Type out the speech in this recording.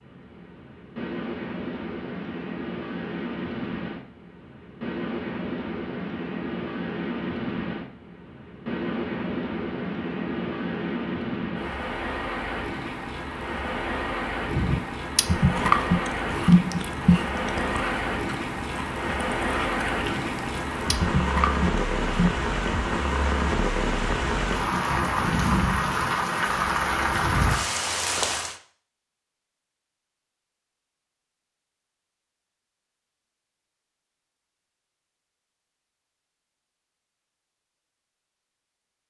(no speech)